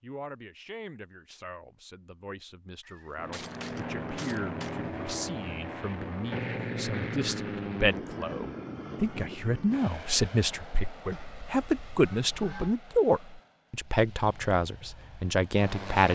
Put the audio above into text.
"You ought to be ashamed of yourselves," said the voice of Mr. Rattlesnake, which appeared to proceed from beneath some distant bedclothes. "I think I hear it now," said Mr. Pickwick. "Have the goodness to open the door." Peg Top Trousers and gigantic padded